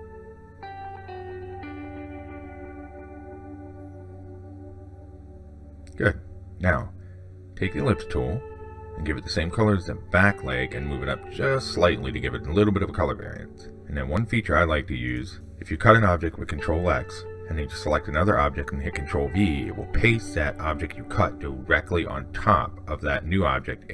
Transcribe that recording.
Good. Now, take the ellipse tool and give it the same color as the back leg and move it up just slightly to give it a little bit of a color variance. And then one feature I like to use, if you cut an object with Ctrl X and then you select another object and hit Ctrl V, it will paste that object you cut directly on top of that new object